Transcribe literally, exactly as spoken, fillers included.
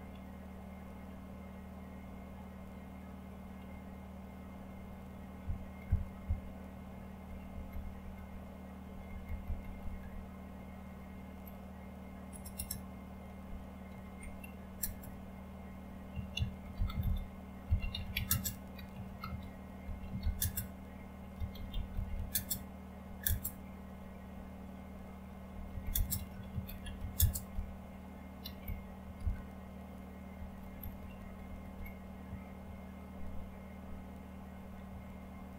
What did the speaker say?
(no speech)